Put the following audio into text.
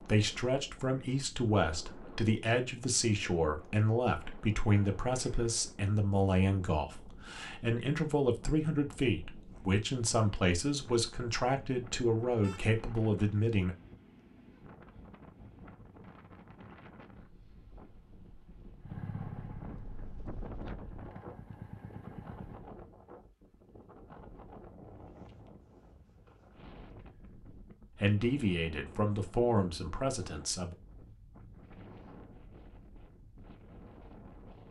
They stretched from east to west to the edge of the seashore and left between the precipice and the Malayan Gulf, an interval of 300 feet, which in some places was contracted to a road capable of admitting and deviated from the forms and precedents of